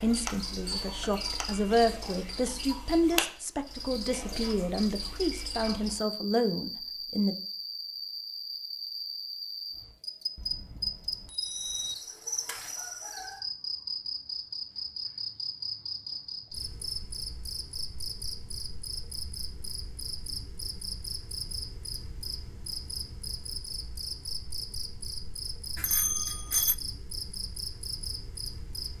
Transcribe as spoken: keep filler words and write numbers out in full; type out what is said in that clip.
Instantly, with a shock as of earthquake, the stupendous spectacle disappeared, and the priest found himself alone in the